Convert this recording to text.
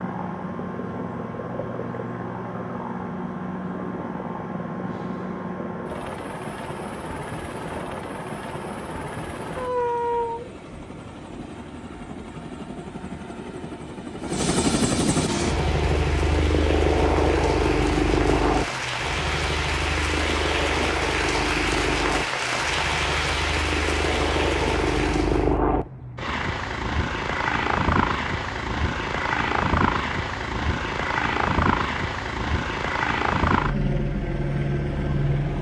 (no speech)